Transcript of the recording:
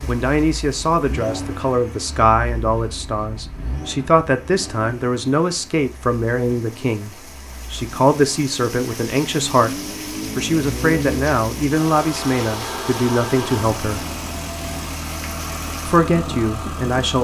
When Dionysia saw the dress, the color of the sky and all its stars, she thought that this time there was no escape from marrying the king. She called the sea serpent with an anxious heart, for she was afraid that now even Labismena could do nothing to help her. "Forget you, and I shall